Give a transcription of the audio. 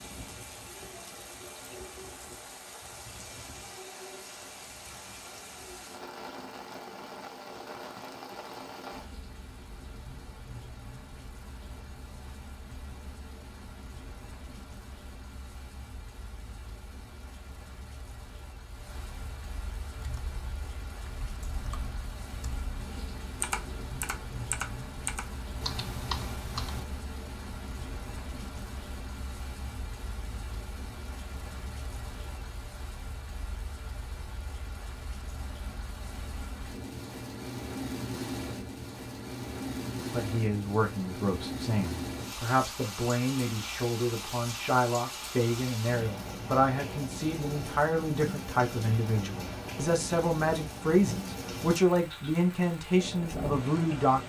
But he is working with ropes of sand. Perhaps the blame may be shouldered upon Shylock, Fagin, and Ariel, but I had conceived an entirely different type of individual. He possessed several magic phrases, which are like the incantations of a voodoo doctor.